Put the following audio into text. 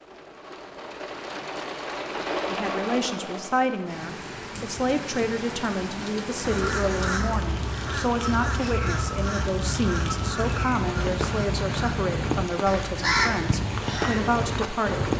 He had relations residing there. The slave trader determined to leave the city early in the morning, so as not to witness any of those scenes so common where slaves are separated from their relatives and friends when about to depart